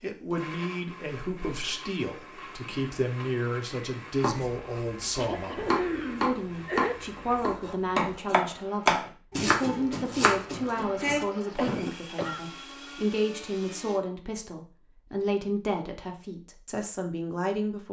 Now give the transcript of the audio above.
It would need a hoop of steel to keep them near such a dismal old sawmill. Accordingly, she quarrelled with the man who challenged her lover, and called him to the field 2 hours before his appointment with her lover, engaged him with sword and pistol, and laid him dead at her feet. Princess Sunbeam gliding before